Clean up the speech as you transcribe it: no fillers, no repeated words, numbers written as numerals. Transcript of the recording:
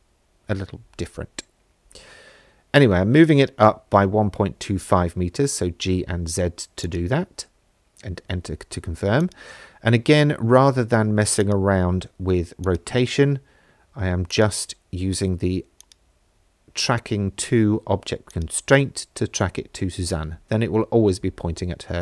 a little different. Anyway, I'm moving it up by 1.25 meters, so G and Z to do that, and enter to confirm. And again, rather than messing around with rotation, I am just using the tracking to object constraint to track it to Suzanne. Then it will always be pointing at her